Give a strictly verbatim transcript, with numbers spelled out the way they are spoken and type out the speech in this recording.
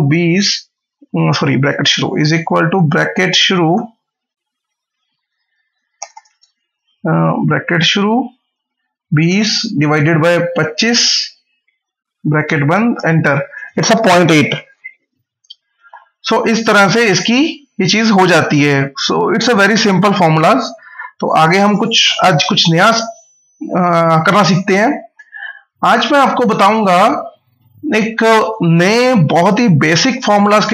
बीस sorry bracket शुरू is equal to bracket शुरू ब्रैकेट शुरू बीस डिवाइडेड बाय पच्चीस ब्रैकेट बंद enter, it's a point eight. सो इस तरह से इसकी ये चीज हो जाती है। So it's a very simple formulas. तो आगे हम कुछ आज कुछ नया आ, करना सीखते हैं। आज मैं आपको बताऊंगा एक नए बहुत ही बेसिक फॉर्मूलाज